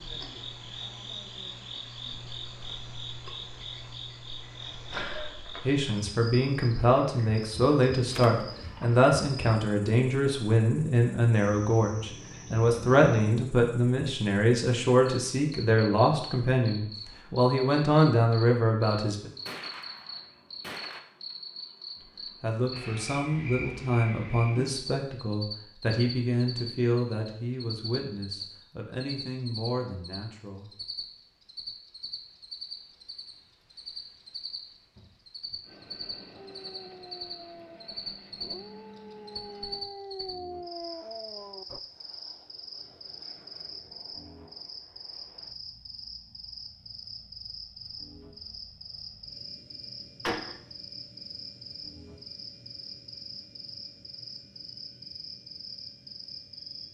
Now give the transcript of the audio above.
Patience for being compelled to make so late a start, and thus encounter a dangerous wind in a narrow gorge, and was threatening to put the missionaries ashore to seek their lost companion, while he went on down the river about his business. Had looked for some little time upon this spectacle, that he began to feel that he was witness of anything more than natural.